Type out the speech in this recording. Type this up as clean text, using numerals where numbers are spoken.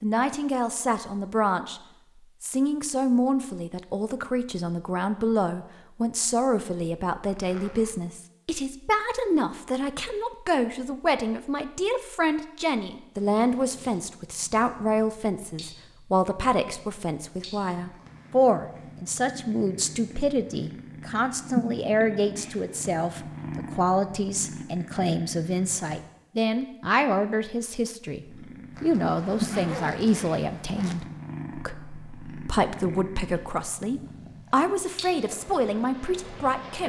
The nightingale sat on the branch, singing so mournfully that all the creatures on the ground below went sorrowfully about their daily business. "It is bad enough that I cannot go to the wedding of my dear friend Jenny." The land was fenced with stout rail fences, while the paddocks were fenced with wire. For, in such moods, stupidity constantly arrogates to itself the qualities and claims of insight. Then I ordered his history. You know, those things are easily obtained. Piped the woodpecker crossly. "I was afraid of spoiling my pretty bright coat